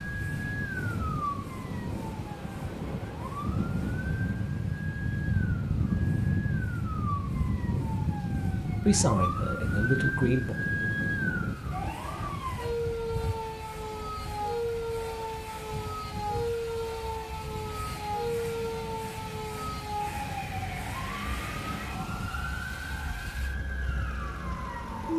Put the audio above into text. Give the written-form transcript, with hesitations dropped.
Beside her in a little green bottle,